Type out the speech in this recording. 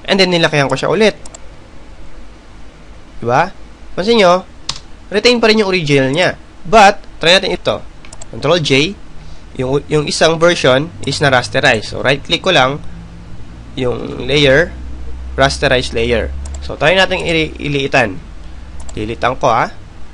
And then, nilakihan ko siya ulit. Diba? Pansin nyo, retain pa rin yung original niya. But, try natin ito. Control J. Yung isang version is na rasterize. So, right-click ko lang yung layer, rasterize layer. So, try natin iliitan. Lilitan ko,